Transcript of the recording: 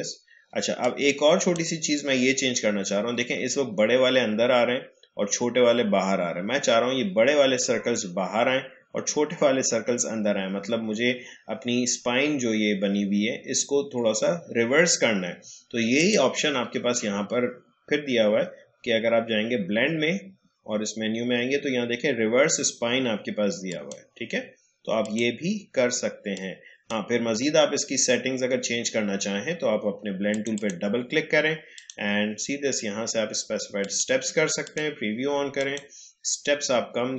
अच्छा, अब एक और छोटी सी चीज मैं ये चेंज करना चाह रहा हूँ। देखें इस वक्त बड़े वाले अंदर आ रहे हैं और छोटे वाले बाहर आ रहे हैं। मैं चाह रहा हूँ ये बड़े वाले सर्कल्स बाहर आए और छोटे वाले सर्कल्स अंदर आए। मतलब मुझे अपनी स्पाइन जो ये बनी हुई है इसको थोड़ा सा रिवर्स करना है। तो यही ऑप्शन आपके पास यहाँ पर फिर दिया हुआ है कि अगर आप जाएंगे ब्लेंड में और इस मेन्यू में आएंगे तो यहाँ देखें रिवर्स स्पाइन आपके पास दिया हुआ है। ठीक है, तो आप ये भी कर सकते हैं। हाँ, फिर मजीद आप इसकी सेटिंग्स अगर चेंज करना चाहें तो आप अपने ब्लेंड टूल पे डबल क्लिक करें एंड सीधे यहाँ से आप स्पेसिफाइड स्टेप्स कर सकते हैं। प्रीव्यू ऑन करें, स्टेप्स आप कम